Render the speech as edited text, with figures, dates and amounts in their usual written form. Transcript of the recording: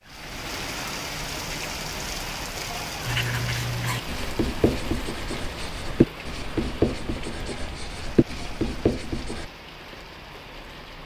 (no speech)